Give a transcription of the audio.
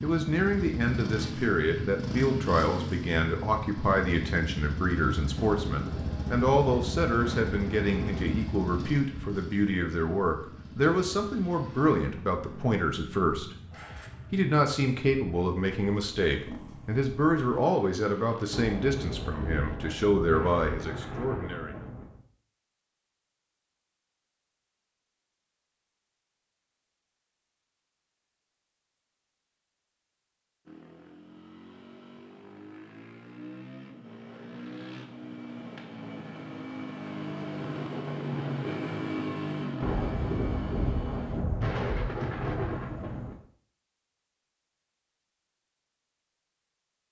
It was nearing the end of this period that field trials began to occupy the attention of breeders and sportsmen, and although setters had been getting into equal repute for the beauty of their work, there was something more brilliant about the pointers at first. He did not seem capable of making a mistake, and his birds were always at about the same distance from him to show thereby his extraordinary